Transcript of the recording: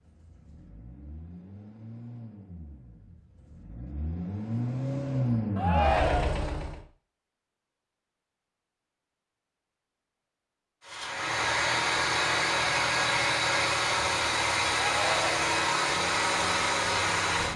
(no speech)